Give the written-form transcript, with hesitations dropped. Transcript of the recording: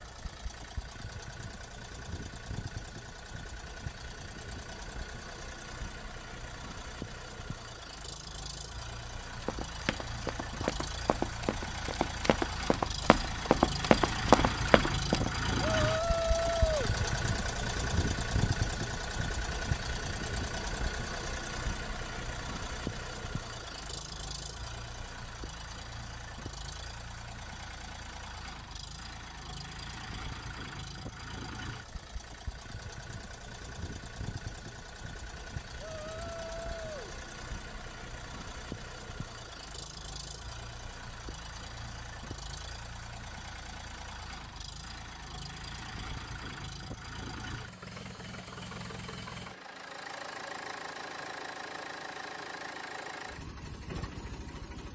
(no speech)